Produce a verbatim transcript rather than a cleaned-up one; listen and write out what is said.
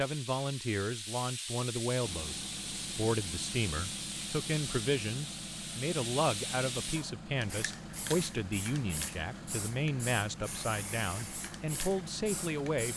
Seven volunteers launched one of the whaleboats, boarded the steamer, took in provisions, made a lug out of a piece of canvas, hoisted the Union Jack to the main mast upside down, and pulled safely away